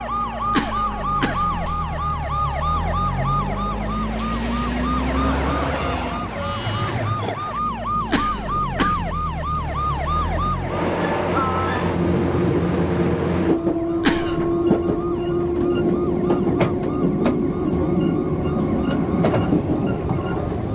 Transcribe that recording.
(no speech)